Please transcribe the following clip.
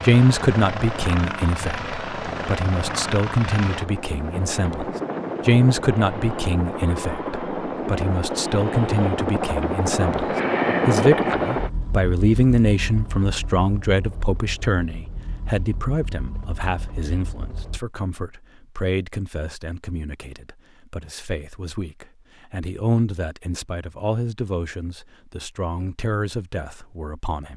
James could not be king in effect, but he must still continue to be king in semblance. James could not be king in effect, but he must still continue to be king in semblance. His victory, by relieving the nation from the strong dread of popish tyranny, had deprived him of half his influence. For comfort, prayed, confessed, and communicated, but his faith was weak, and he owned that, in spite of all his devotions, the strong terrors of death were upon him.